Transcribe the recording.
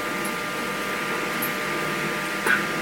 (no speech)